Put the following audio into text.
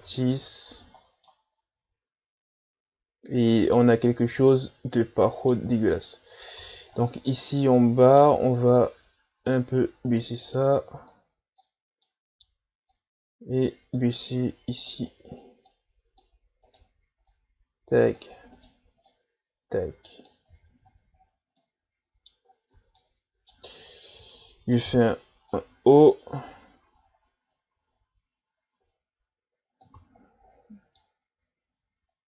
6. Et on a quelque chose de pas trop dégueulasse. Donc ici en bas, on va un peu baisser ça. Et baisser ici. Tac. Tac. Je fais un O.